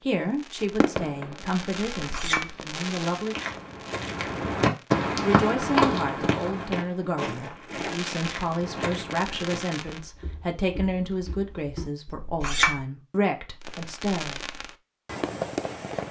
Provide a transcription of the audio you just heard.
Here she would stay, comforted and soothed among the lovely, rejoicing in heart of old Turner the gardener, who since Polly's first rapturous entrance had taken her into his good graces for all time, wrecked and staring.